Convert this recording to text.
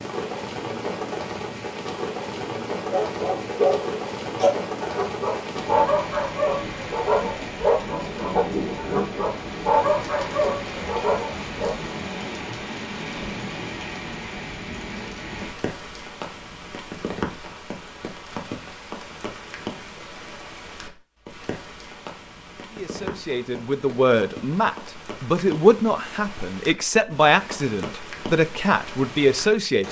Associated with the word mat, but it would not happen except by accident that a cat would be associated